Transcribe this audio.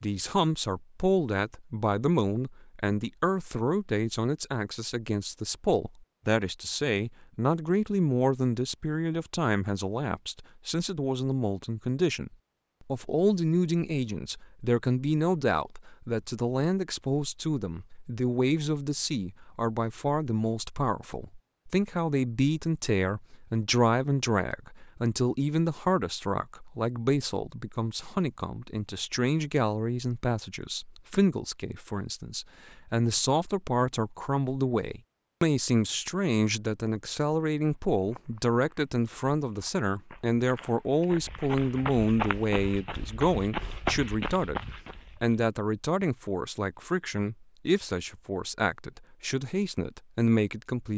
These humps are pulled at by the moon, and the earth rotates on its axis against this pull. That is to say, not greatly more than this period of time has elapsed since it was in a molten condition. Of all denuding agents, there can be no doubt that to the land exposed to them, the waves of the sea are by far the most powerful. Think how they beat and tear, and drive and drag, until even the hardest rock, like basalt, becomes honeycombed into strange galleries and passages, Fingal's Cave, for instance, and the softer parts are crumbled away. It may seem strange that an accelerating pull, directed in front of the center, and therefore always pulling the moon the way it is going, should retard it, and that a retarding force like friction, if such a force acted, should hasten it and make it complete.